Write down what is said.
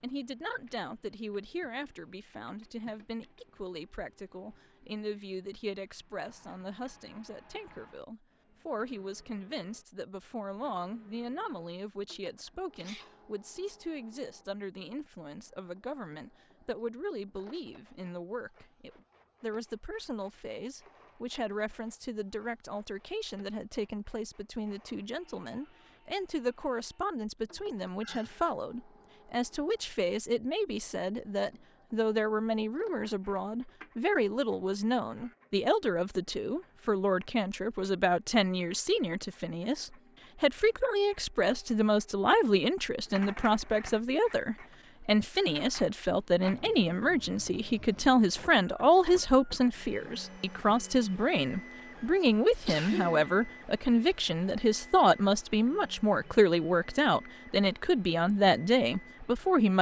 and he did not doubt that he would hereafter be found to have been equally practical in the view that he had expressed on the hustings at Tankerville, for he was convinced that before long the anomaly of which he had spoken would cease to exist under the influence of a government that would really believe in the work. There was the personal phase, which had reference to the direct altercation that had taken place between the two gentlemen, and to the correspondence between them which had followed, as to which phase it may be said that, though there were many rumours abroad, very little was known. The elder of the two, for Lord Cantrip was about 10 years senior to Phineas, had frequently expressed the most lively interest in the prospects of the other, and Phineas had felt that in any emergency he could tell his friend all his hopes and fears. He crossed his brain, bringing with him, however, a conviction that his thought must be much more clearly worked out than it could be on that day, before he might